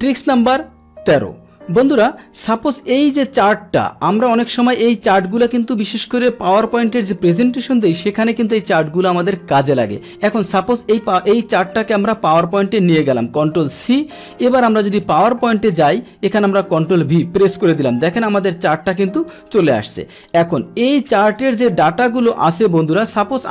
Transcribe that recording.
Tricks number 13। বন্ধুরা suppose এই যে চার্টটা, আমরা অনেক সময় এই চার্টগুলো কিন্তু বিশেষ করে পাওয়ার পয়েন্টের যে প্রেজেন্টেশন দেই সেখানে কিন্তু এই চার্টগুলো আমাদের কাজে লাগে। এখন সাপোজ এই চার্টটাকে আমরা পাওয়ার পয়েন্টে নিয়ে গেলাম, Ctrl+C। এবার আমরা যদি পাওয়ার পয়েন্টে যাই, এখানে আমরা Ctrl+V প্রেস করে দিলাম, দেখেন আমাদের চার্টটা কিন্তু চলে আসছে। এখন এই চার্টের যে ডাটাগুলো আছে বন্ধুরা, সাপোজ